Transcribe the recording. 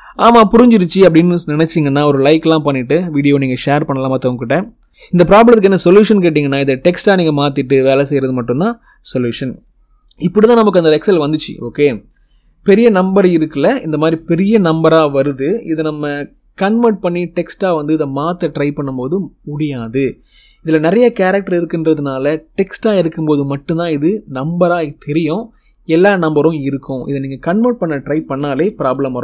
ஆமாம் புரிஞ்சிருச்சு அப்படின்னு நினச்சிங்கன்னா ஒரு லைக்லாம் பண்ணிவிட்டு வீடியோ நீங்கள் ஷேர் பண்ணலாம் மற்றவங்ககிட்ட. இந்த ப்ராப்ளத்துக்கு என்ன சொல்யூஷன் கேட்டிங்கன்னா இதை டெக்ஸ்ட்டாக நீங்கள் மாற்றிட்டு வேலை செய்கிறது மட்டும்தான் சொல்யூஷன். இப்படி தான் நமக்கு அந்த எக்ஸல் வந்துச்சு. ஓகே, பெரிய நம்பர் இருக்குல்ல, இந்த மாதிரி பெரிய நம்பராக வருது. இதை நம்ம கன்வெர்ட் பண்ணி டெக்ஸ்ட்டாக வந்து இதை மாற்ற ட்ரை பண்ணும்போது முடியாது. இதில் நிறைய கேரக்டர் இருக்குன்றதுனால டெக்ஸ்ட்டாக இருக்கும்போது மட்டும்தான் இது நம்பராக தெரியும், எல்லா நம்பரும் இருக்கும். இதை நீங்கள் கன்வெர்ட் பண்ண ட்ரை பண்ணாலே ப்ராப்ளம் வரும்.